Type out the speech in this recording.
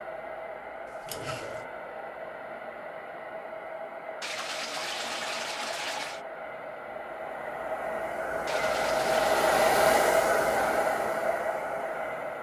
(no speech)